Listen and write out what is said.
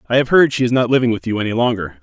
I have heard she is not living with you any longer.